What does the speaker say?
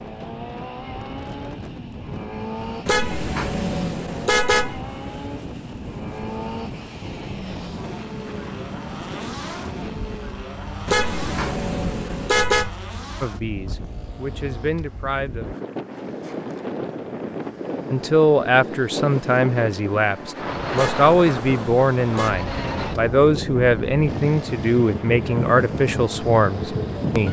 Of bees, which has been deprived of until after some time has elapsed, must always be borne in mind by those who have anything to do with making artificial swarms.